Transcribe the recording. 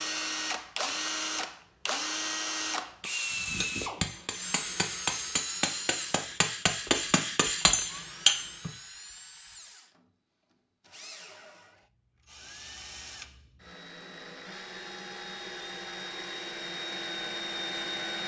(no speech)